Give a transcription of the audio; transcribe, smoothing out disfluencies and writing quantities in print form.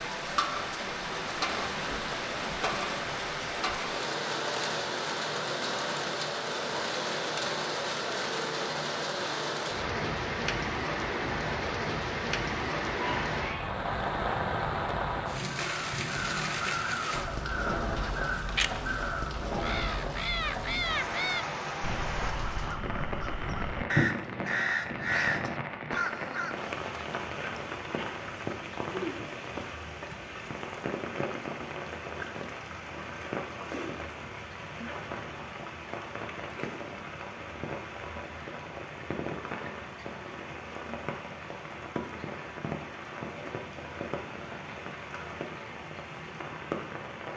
(no speech)